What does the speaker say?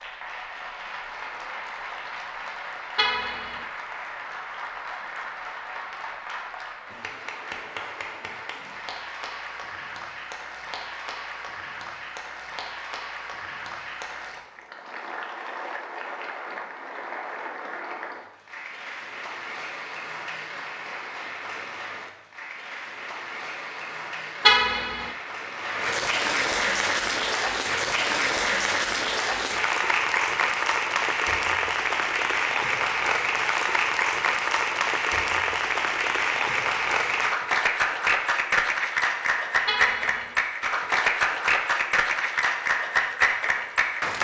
(no speech)